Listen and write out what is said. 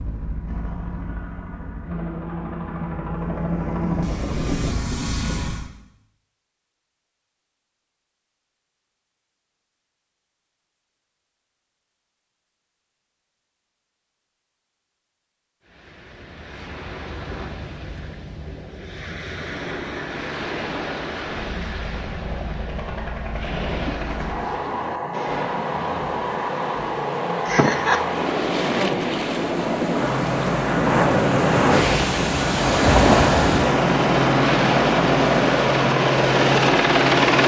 (no speech)